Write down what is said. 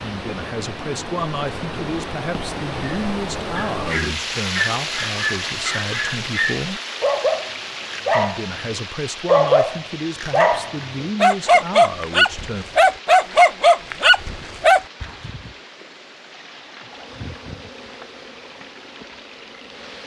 Glenna has pressed one. I think it is perhaps the greenest hour which turns out of the sad 24. Glenna has pressed one. I think it is perhaps the greenest hour which turns out.